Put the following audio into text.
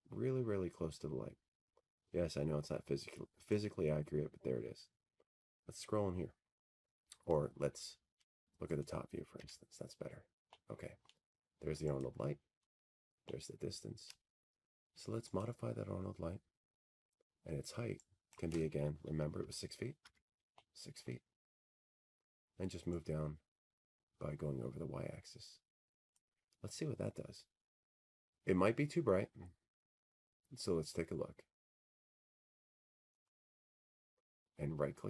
really, really close to the light. Yes, I know it's not physically accurate, but there it is. Let's scroll in here. Or let's look at the top view, for instance. That's better. Okay, there's the Arnold light. There's the distance. So let's modify that Arnold light. And its height can be, again, remember it was 6 feet? 6 feet. And just move down by going over the y-axis. Let's see what that does. It might be too bright. So let's take a look. And right-click